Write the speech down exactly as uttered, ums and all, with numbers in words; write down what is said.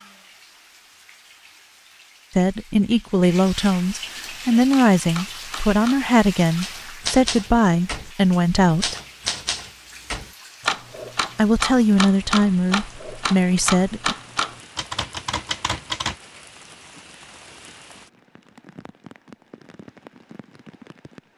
said in equally low tones, and then rising, put on her hat again, said goodbye, and went out. "I will tell you another time, Ruth," Mary said.